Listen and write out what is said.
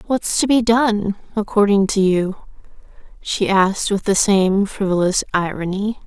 "What's to be done, according to you?" she asked with the same frivolous irony.